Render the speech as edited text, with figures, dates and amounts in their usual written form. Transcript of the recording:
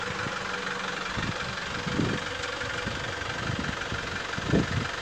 (no speech)